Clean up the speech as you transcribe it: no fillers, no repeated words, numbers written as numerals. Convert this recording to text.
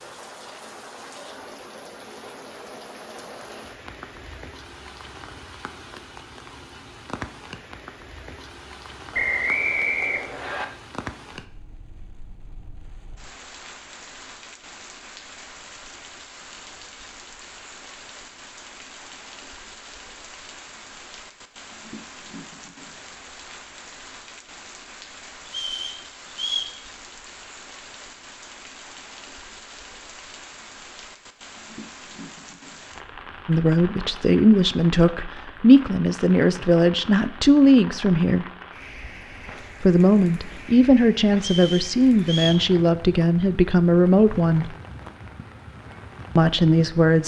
On the road which the Englishmen took, Meekland is the nearest village, not 2 leagues from here. For the moment, even her chance of ever seeing the man she loved again had become a remote one. Much in these words